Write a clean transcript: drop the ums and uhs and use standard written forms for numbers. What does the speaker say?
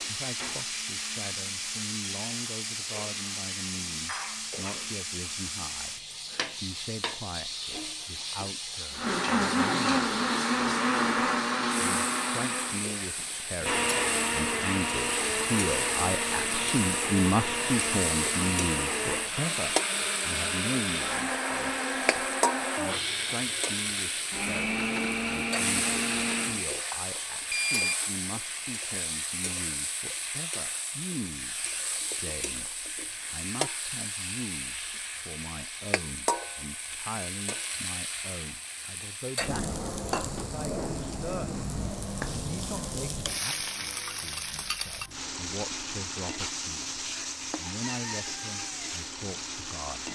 as I crossed his shadow and swung long over the garden by the moon, not yet risen high, he said quietly, without turning, and struck me with terror and anger to feel I absolutely must be torn from you forever. I have known you. And it strikes me with terror and anger to feel I absolutely must be torn from you forever. You, Jane, I must have you for my own, entirely my own. I will go back if I can stir. He's not going to I watched her drop asleep, and when I left her, I thought the garden.